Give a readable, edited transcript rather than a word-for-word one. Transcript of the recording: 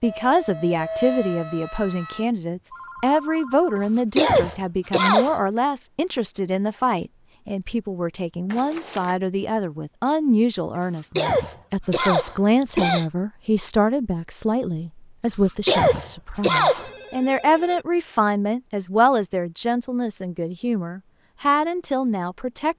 Because of the activity of the opposing candidates, every voter in the district had become more or less interested in the fight, and people were taking one side or the other with unusual earnestness. At the first glance, however, he started back slightly, as with the shock of surprise, and their evident refinement, as well as their gentleness and good humor, had until now protected